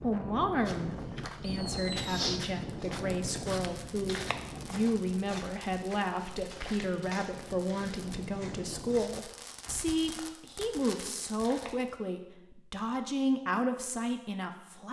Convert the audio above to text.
"Oh, marm," answered Happy Jack the Gray Squirrel, who, you remember, had laughed at Peter Rabbit for wanting to go to school. See, he moved so quickly, dodging out of sight in a